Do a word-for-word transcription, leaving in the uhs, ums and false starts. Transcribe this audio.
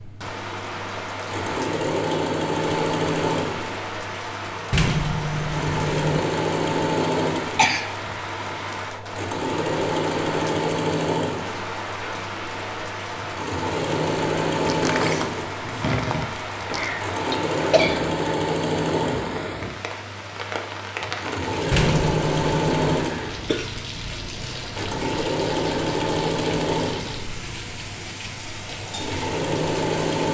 (no speech)